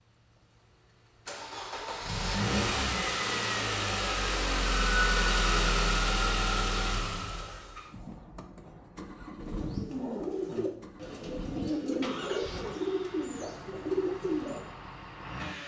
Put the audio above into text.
Mm.